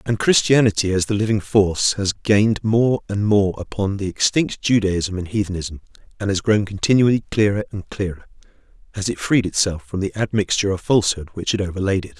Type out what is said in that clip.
And Christianity as the living force has gained more and more upon the extinct Judaism and heathenism, and has grown continually clearer and clearer, as it freed itself from the admixture of falsehood which had overlaid it.